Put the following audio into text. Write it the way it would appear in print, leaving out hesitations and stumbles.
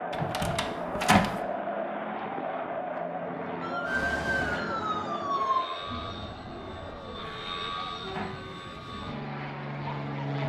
(no speech)